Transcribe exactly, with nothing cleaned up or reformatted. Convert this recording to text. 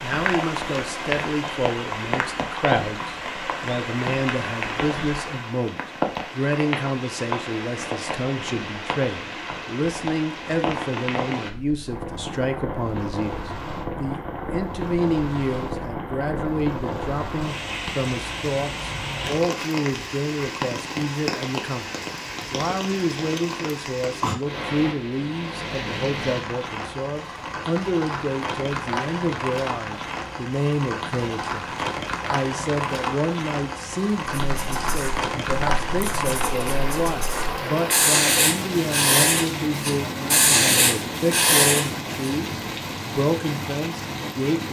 Now he must go steadily forward amongst the crowds, like a man that has business of moment, dreading conversation lest his tongue should betray, listening ever for the name of Yusuf to strike upon his ears. The intervening years had gradually been dropping from his thoughts all through his journey across Egypt and the continent. While he was waiting for his horse, he looked through the leaves of the hotel book and saw, under a date towards the end of July, the name of Colonel Trent. I said that one might seem to make mistakes and perhaps think so for a long while, but that in the end one would be built on a thick wall of trees, broken fence, gate